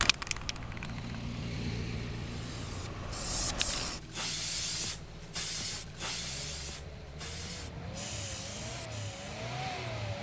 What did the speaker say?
(no speech)